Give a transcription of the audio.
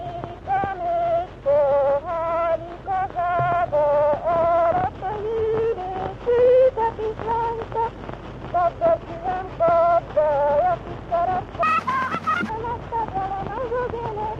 (no speech)